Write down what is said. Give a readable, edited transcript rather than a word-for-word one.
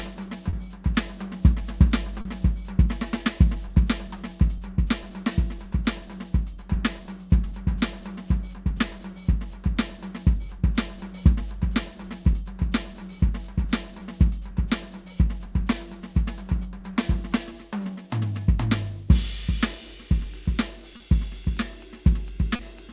(no speech)